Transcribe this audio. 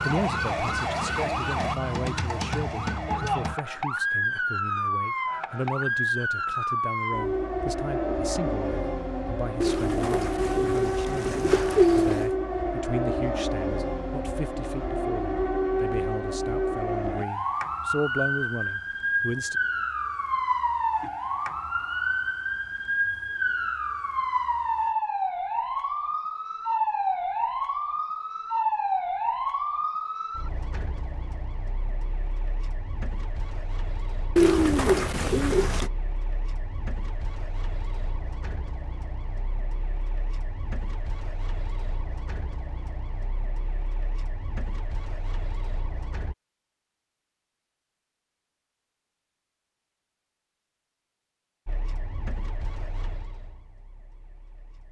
The noise of their passage had scarcely gone far away towards Sherborne before fresh hoofs came echoing in their wake, and another deserter clattered down the road, this time a single wagon, and by his strength there, between the huge stems, not 50 feet before them, they beheld a stout fellow in green, sore blown with running, who